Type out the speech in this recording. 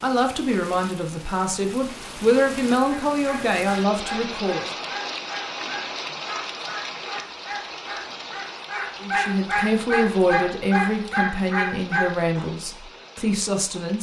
I love to be reminded of the past, Edward. Whether it be melancholy or gay, I love to recall it. She had carefully avoided every companion in her rambles. Thief sustenance